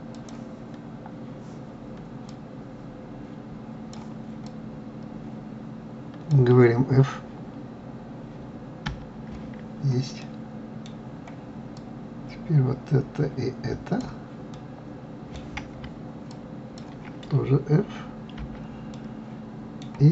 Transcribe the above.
Говорим F. Есть. Теперь вот это и это. Тоже F.